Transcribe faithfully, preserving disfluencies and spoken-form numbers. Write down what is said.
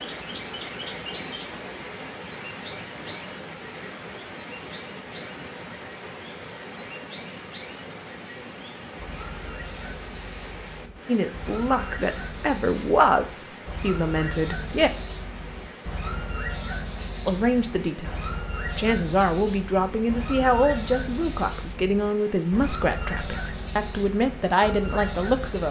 "Meanest luck that ever was," he lamented. "Yeah. Arrange the details. Chances are we'll be dropping in to see how old Jesse Wilcox is getting on with his muskrat trappings." I have to admit that I didn't like the looks of a